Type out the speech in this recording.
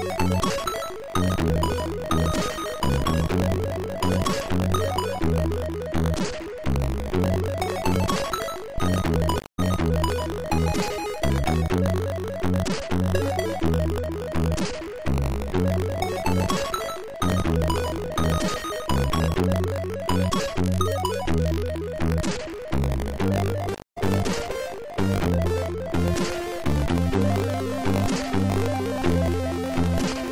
(no speech)